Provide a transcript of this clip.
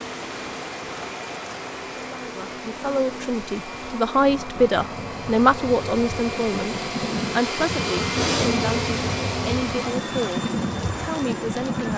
Moreover, we follow of Trinity to the highest bidder, no matter what honest employment, and presently it came down to "Any bidder at all? Tell me if there's anything